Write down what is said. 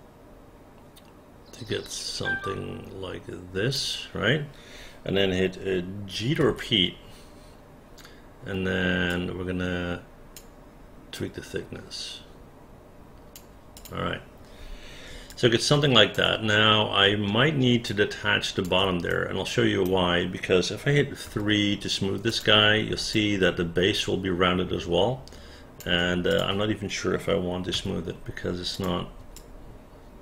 to get something like this, right? And then hit G to repeat, and then we're gonna tweak the thickness. All right, so get something like that. Now I might need to detach the bottom there, and I'll show you why. Because if I hit 3 to smooth this guy, you'll see that the base will be rounded as well. And I'm not even sure if I want to smooth it, because it's not